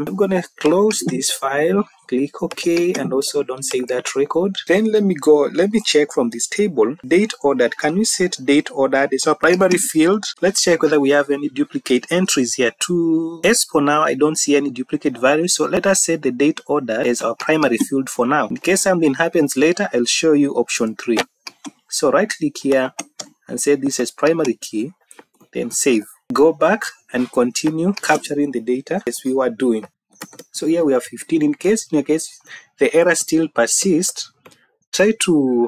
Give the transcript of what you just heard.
I'm gonna close this file, click OK, and also don't save that record. Then let me check from this table, date ordered. Can we set date ordered? It's our primary field. Let's check whether we have any duplicate entries here. As for now, I don't see any duplicate values, so let us set the date order as our primary field for now. In case something happens later, I'll show you option 3. So right click here and set this as primary key, then save. Go back and continue capturing the data as we were doing. So here we have 15. In your case the error still persists, try to